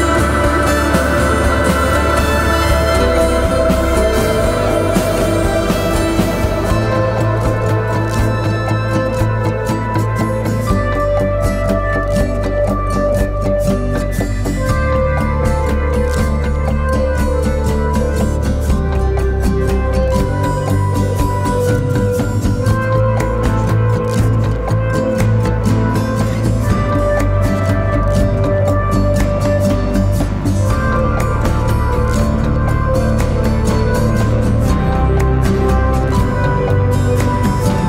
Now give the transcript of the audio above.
(no speech)